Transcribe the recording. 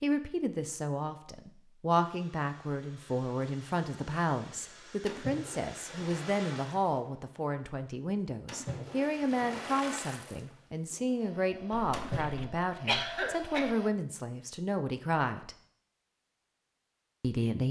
He repeated this so often, walking backward and forward in front of the palace, that the princess, who was then in the hall with the 24 windows, hearing a man cry something and seeing a great mob crowding about him, sent one of her women slaves to know what he cried. Immediately